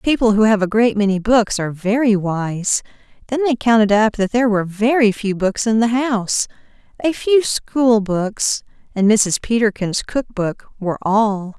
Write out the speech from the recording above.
People who have a great many books are very wise. Then they counted up that there were very few books in the house. A few school books, and Mrs. Peterkin's cookbook were all.